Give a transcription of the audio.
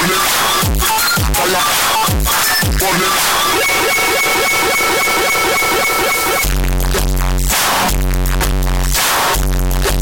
(no speech)